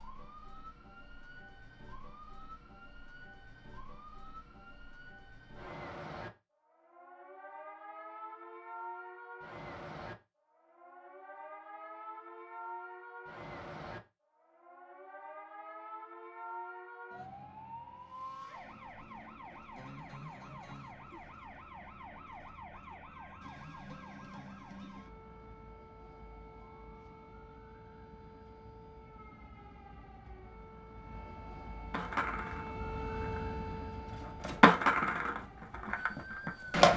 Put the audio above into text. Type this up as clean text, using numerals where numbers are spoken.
(no speech)